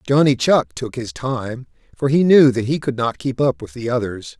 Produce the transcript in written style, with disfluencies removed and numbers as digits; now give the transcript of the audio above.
Johnny Chuck took his time, for he knew that he could not keep up with the others.